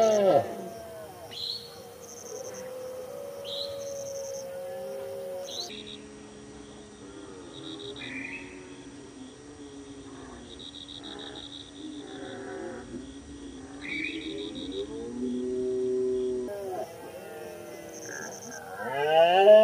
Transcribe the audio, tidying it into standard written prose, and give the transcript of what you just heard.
(no speech)